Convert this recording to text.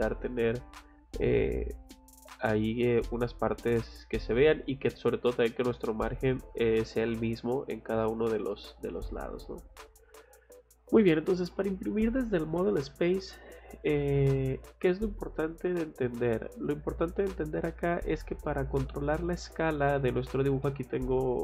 intentar tener ahí unas partes que se vean, y que sobre todo también que nuestro margen sea el mismo en cada uno de los lados, ¿no? Muy bien, entonces para imprimir desde el Model Space, ¿qué es lo importante de entender? Lo importante de entender acá es que para controlar la escala de nuestro dibujo, aquí tengo